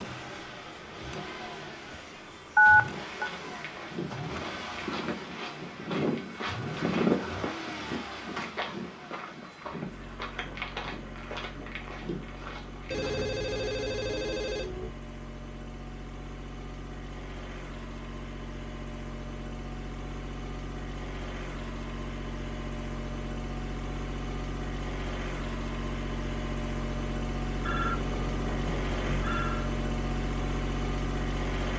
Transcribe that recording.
(no speech)